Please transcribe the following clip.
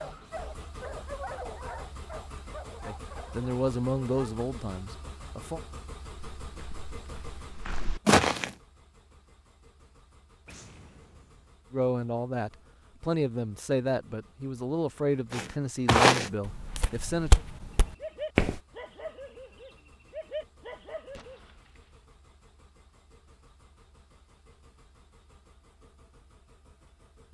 than there was among those of old times. Grow and all that. Plenty of them say that, but he was a little afraid of the Tennessee Land Bill. If Senator...